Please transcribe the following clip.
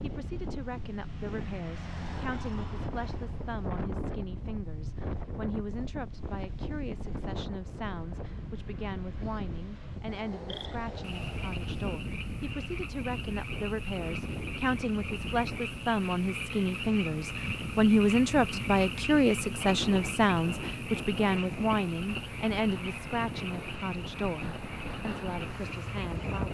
He proceeded to reckon up the repairs, counting with his fleshless thumb on his skinny fingers, when he was interrupted by a curious succession of sounds which began with whining and ended with scratching at the cottage door. He proceeded to reckon up the repairs, counting with his fleshless thumb on his skinny fingers, when he was interrupted by a curious succession of sounds which began with whining and ended with scratching at the cottage door. Pencil out of Crystal's hand.